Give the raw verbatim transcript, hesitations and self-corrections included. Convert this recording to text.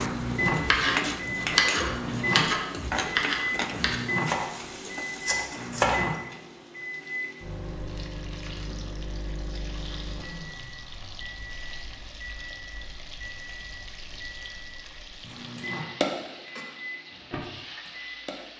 (no speech)